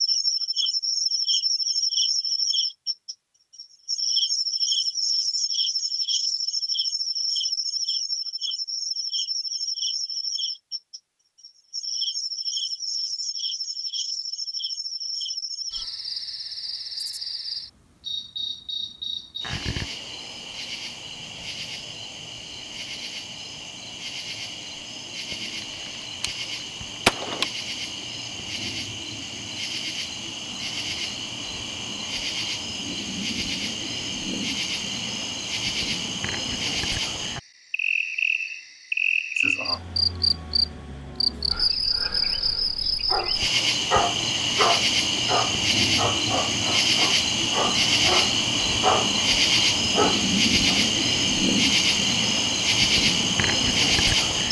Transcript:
This is off.